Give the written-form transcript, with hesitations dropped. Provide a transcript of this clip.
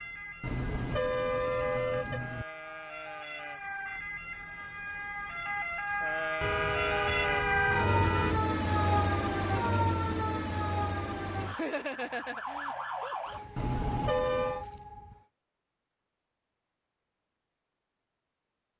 (no speech)